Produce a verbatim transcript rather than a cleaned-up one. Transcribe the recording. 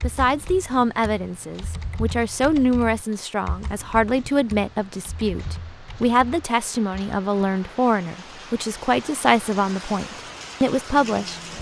Besides these home evidences, which are so numerous and strong as hardly to admit of dispute, we have the testimony of a learned foreigner, which is quite decisive on the point. It was published